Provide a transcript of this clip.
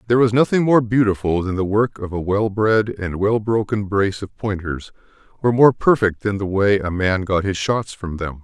There was nothing more beautiful than the work of a well-bred and well-broken brace of pointers, or more perfect than the way a man got his shots from them.